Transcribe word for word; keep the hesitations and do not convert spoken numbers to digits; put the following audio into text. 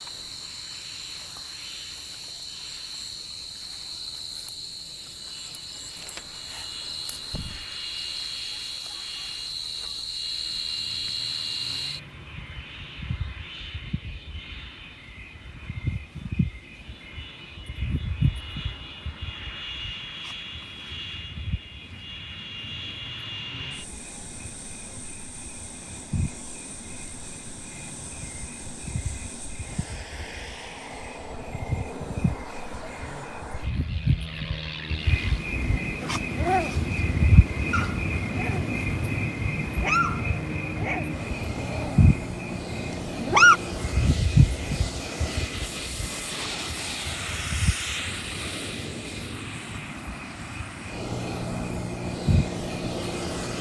(no speech)